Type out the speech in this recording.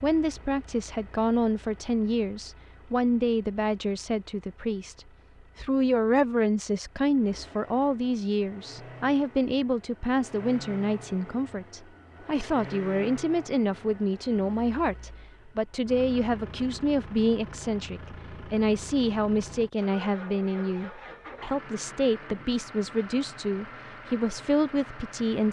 When this practice had gone on for 10 years, one day the badger said to the priest, "Through your reverence's kindness for all these years, I have been able to pass the winter nights in comfort. I thought you were intimate enough with me to know my heart, but today you have accused me of being eccentric, and I see how mistaken I have been in you." Helpless state the beast was reduced to, he was filled with pity and